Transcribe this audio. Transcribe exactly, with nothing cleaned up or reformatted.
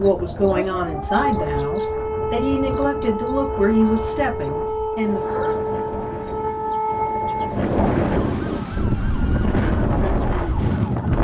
what was going on inside the house that he neglected to look where he was stepping, and the first